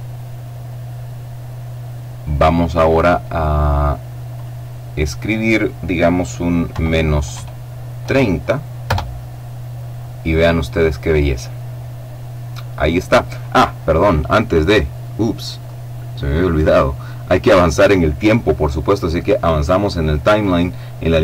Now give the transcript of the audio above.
Vamos ahora a escribir, digamos, un menos 30 y vean ustedes qué belleza. Ahí está. Ah, perdón, antes de, se me había olvidado, hay que avanzar en el tiempo, por supuesto, así que avanzamos en el timeline, en la